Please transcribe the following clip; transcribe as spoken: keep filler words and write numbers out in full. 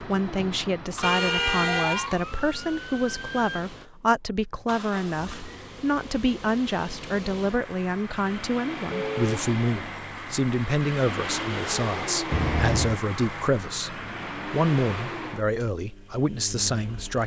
One thing she had decided upon was, that a person who was clever ought to be clever enough not to be unjust or deliberately unkind to anyone. With the full moon seemed impending over us on all sides, as over a deep crevice. One morning, very early, I witnessed the same striking